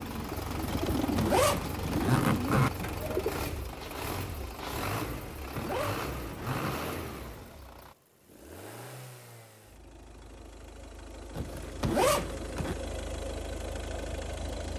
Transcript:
(no speech)